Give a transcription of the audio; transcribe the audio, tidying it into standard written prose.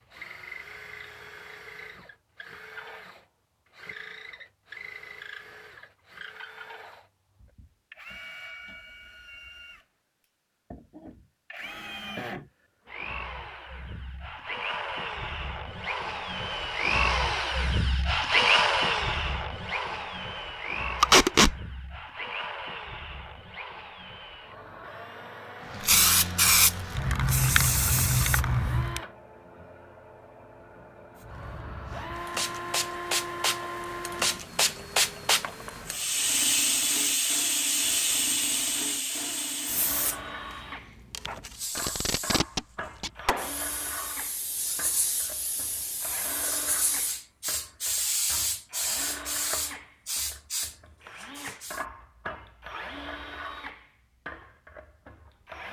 (no speech)